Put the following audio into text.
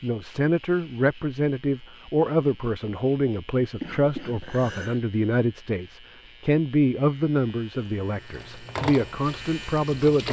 No senator, representative, or other person holding a place of trust or profit under the United States can be of the numbers of the electors. Be a constant probability